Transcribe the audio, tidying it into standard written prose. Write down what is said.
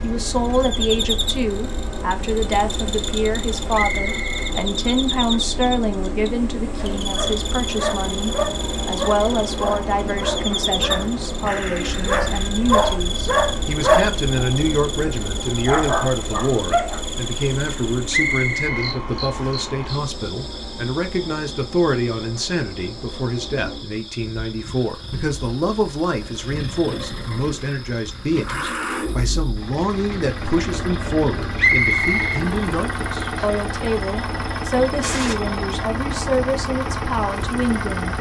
He was sold at the age of 2, after the death of the peer his father, and 10 pounds sterling were given to the king as his purchase money, as well as for divers concessions, tolerations, and immunities. He was captain in a New York regiment in the early part of the war, and became afterward superintendent of the Buffalo State Hospital, and a recognized authority on insanity before his death in 1894. Because the love of life is reinforced in most energized beings by some longing that pushes them forward in defeat and in darkness. Royal Table, so this sea renders every service in its power to England.